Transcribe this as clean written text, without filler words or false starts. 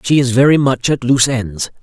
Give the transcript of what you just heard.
She is very much at loose ends.